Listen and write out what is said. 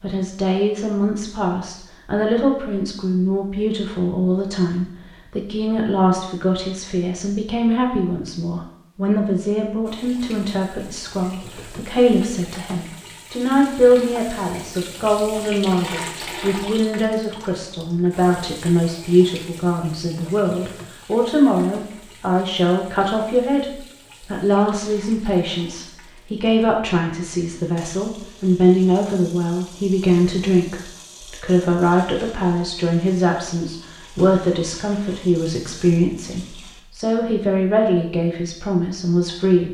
But as days and months passed, and the little prince grew more beautiful all the time, the king at last forgot his fears and became happy once more. When the vizier brought him to interpret the scroll, the caliph said to him, "Tonight build me a palace of gold and marble, with windows of crystal, and about it the most beautiful gardens in the world, or tomorrow I shall cut off your head." At last, losing patience, he gave up trying to seize the vessel, and bending over the well, he began to drink. The caliph arrived at the palace during his absence, worth the discomfort he was experiencing. So he very readily gave his promise and was freed.